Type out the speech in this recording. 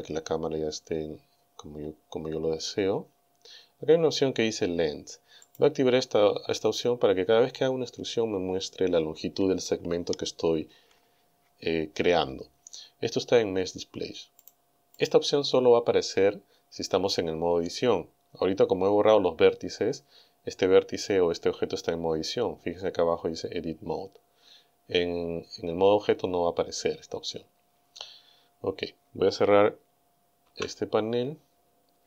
que la cámara ya esté como yo lo deseo. Acá hay una opción que dice Length. Voy a activar esta opción para que cada vez que haga una instrucción me muestre la longitud del segmento que estoy creando. Esto está en Mesh Displays. Esta opción solo va a aparecer si estamos en el modo edición. Ahorita, como he borrado los vértices, este vértice o este objeto está en modo edición. Fíjense acá abajo dice Edit Mode. En el modo objeto no va a aparecer esta opción. Ok, voy a cerrar este panel